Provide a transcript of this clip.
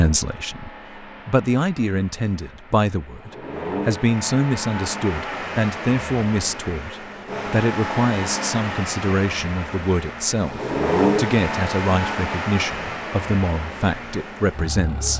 translation. But the idea intended by the word has been so misunderstood and therefore mistaught that it requires some consideration of the word itself to get at a right recognition of the moral fact it represents.